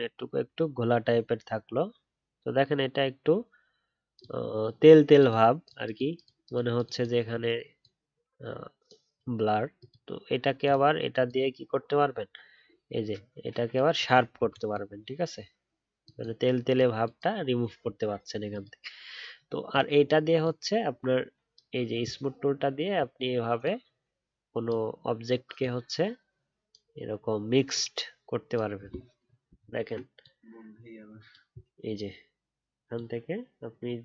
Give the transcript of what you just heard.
এটুকু একটু ঘোলা টাইপের থাকলো। তো দেখেন এটা একটু তেল তেল ভাব আর কি মনে হচ্ছে যে এখানে ব্লার। তো এটাকে আবার এটা দিয়ে কি করতে পারবেন, এই যে এটাকে আবার শার্প করতে পারবেন, ঠিক আছে, মানে তেল তেলে ভাবটা রিমুভ করতে পারছেন এখান থেকে। তো আর এইটা দিয়ে হচ্ছে আপনার এই যে স্মুথ টুলটা দিয়ে আপনি এভাবে কোনো অবজেক্টকে হচ্ছে এরকম মিক্সড করতে পারবেন। দেখেন এই যে এখান থেকে আপনি